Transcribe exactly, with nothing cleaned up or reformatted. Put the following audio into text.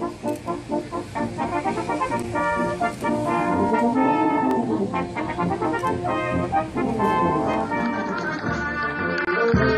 (no speech)